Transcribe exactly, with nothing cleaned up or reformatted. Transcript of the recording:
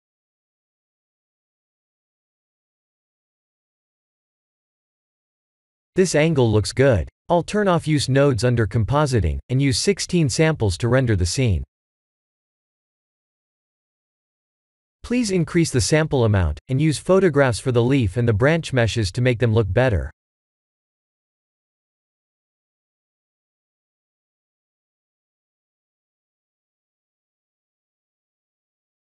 This angle looks good. I'll turn off Use Nodes under Compositing, and use sixteen samples to render the scene. Please increase the sample amount, and use photographs for the leaf and the branch meshes to make them look better.